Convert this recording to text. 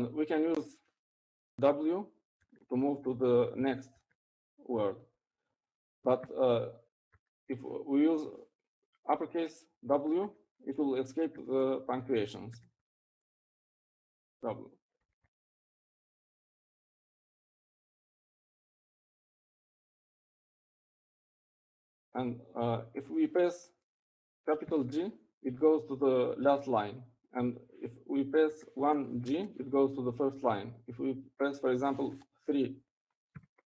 We can use W to move to the next word. But if we use uppercase W, it will escape the punctuations. W. And if we press capital G, it goes to the last line. And if we press 1G, it goes to the first line. If we press, for example, 3